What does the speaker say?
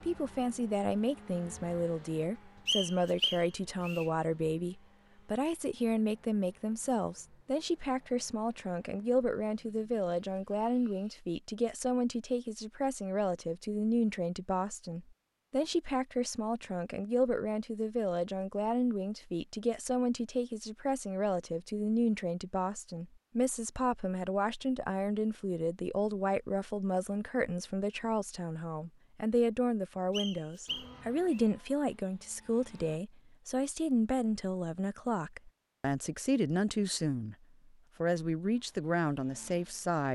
People fancy that I make things, my little dear, says Mother Carey to Tom the water baby, but I sit here and make themselves. Then she packed her small trunk, and Gilbert ran to the village on glad and winged feet to get someone to take his depressing relative to the noon train to Boston. Then she packed her small trunk, and Gilbert ran to the village on glad and winged feet to get someone to take his depressing relative to the noon train to Boston. Mrs. Popham had washed and ironed and fluted the old white ruffled muslin curtains from the Charlestown home, and they adorned the far windows. I really didn't feel like going to school today, so I stayed in bed until 11 o'clock. And succeeded none too soon, for as we reached the ground on the safe side,